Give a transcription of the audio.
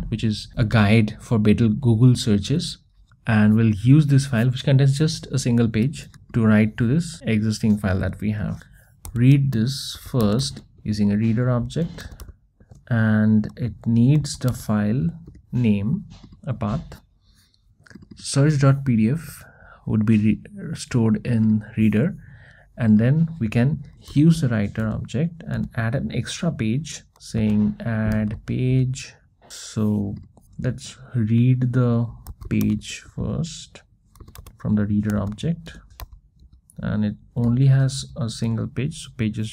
which is a guide for better Google searches. And we'll use this file, which contains just a single page, to write to this existing file that we have. Read this first using a reader object, and it needs the file name, a path. Search.pdf would be stored in reader, and then we can use the writer object and add an extra page saying add page. So let's read the page first from the reader object, and it only has a single page, so pages